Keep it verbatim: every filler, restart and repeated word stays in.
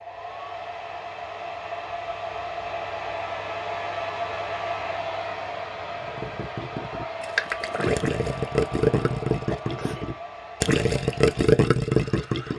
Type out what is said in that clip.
(no speech)